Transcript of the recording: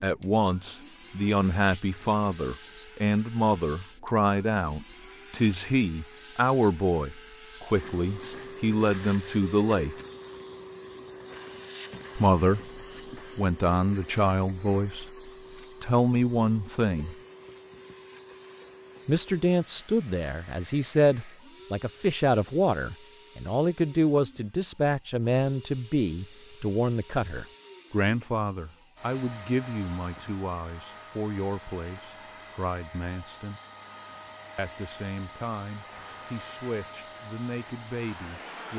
At once the unhappy father and mother cried out, "'Tis he, our boy!" Quickly he led them to the lake. "Mother," went on the child voice, "tell me one thing." Mr. Dance stood there, as he said, like a fish out of water, and all he could do was to dispatch a man to B to warn the cutter. "Grandfather, I would give you my 2 eyes for your place," cried Manston. At the same time, he switched the naked baby